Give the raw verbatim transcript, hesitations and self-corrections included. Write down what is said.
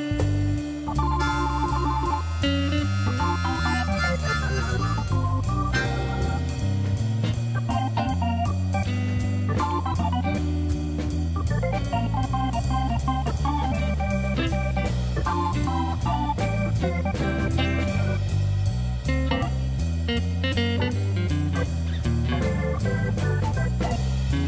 (no speech)